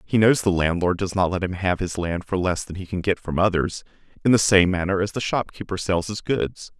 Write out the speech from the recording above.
He knows the landlord does not let him have his land for less than he can get from others, in the same manner as the shopkeeper sells his goods.